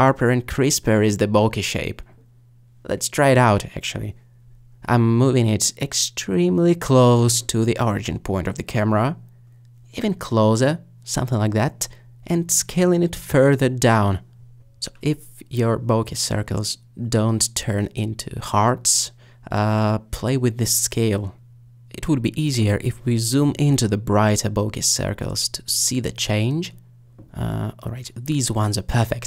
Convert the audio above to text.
sharper and crisper is the bulky shape. Let's try it out, actually. I'm moving it extremely close to the origin point of the camera, even closer, something like that, and scaling it further down. So if your bokeh circles don't turn into hearts, play with this scale. It would be easier if we zoom into the brighter bokeh circles to see the change. Alright, these ones are perfect.